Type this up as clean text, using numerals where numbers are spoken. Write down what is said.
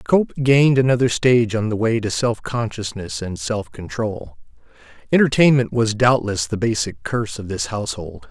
Cope gained another stage on the way to self-consciousness and self-control. Entertainment was doubtless the basic curse of this household.